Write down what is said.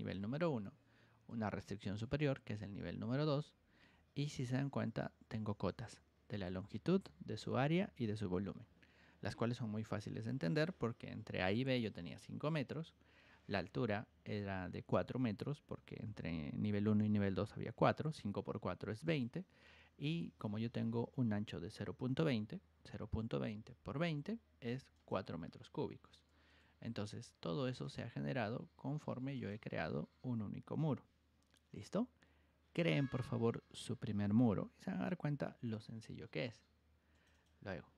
nivel número 1, una restricción superior, que es el nivel número 2, y si se dan cuenta, tengo cotas de la longitud, de su área y de su volumen, las cuales son muy fáciles de entender porque entre A y B yo tenía 5 metros, la altura era de 4 metros porque entre nivel 1 y nivel 2 había 4, 5 por 4 es 20, y como yo tengo un ancho de 0.20 por 20 es 4 metros cúbicos. Entonces todo eso se ha generado conforme yo he creado un único muro. ¿Listo? Creen por favor su primer muro y se van a dar cuenta lo sencillo que es. Luego,